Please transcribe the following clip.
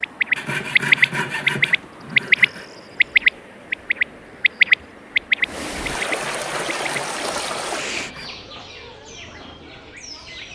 (no speech)